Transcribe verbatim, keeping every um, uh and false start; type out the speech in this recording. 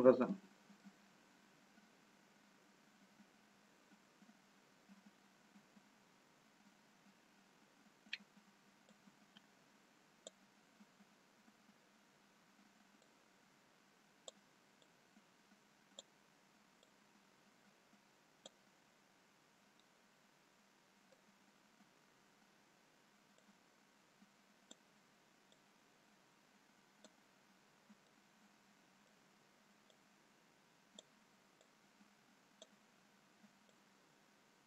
образом.